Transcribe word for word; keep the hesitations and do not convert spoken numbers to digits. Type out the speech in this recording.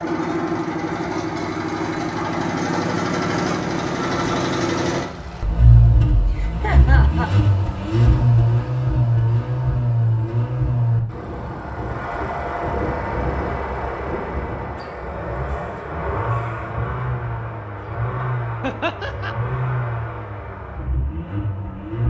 (no speech)